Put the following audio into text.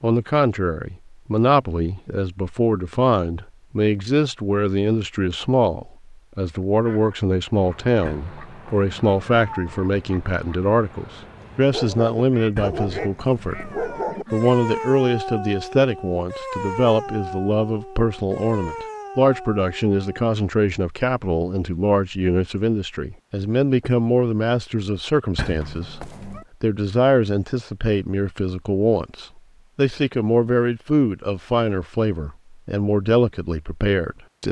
On the contrary, monopoly, as before defined, may exist where the industry is small, as the waterworks in a small town, or a small factory for making patented articles. Dress is not limited by physical comfort, but one of the earliest of the aesthetic wants to develop is the love of personal ornament. Large production is the concentration of capital into large units of industry. As men become more the masters of circumstances, their desires anticipate mere physical wants. They seek a more varied food of finer flavor and more delicately prepared.